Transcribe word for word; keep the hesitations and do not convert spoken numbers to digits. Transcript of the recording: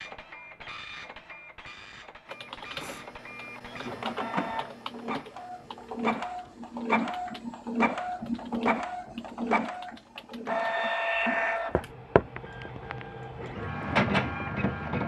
(no speech)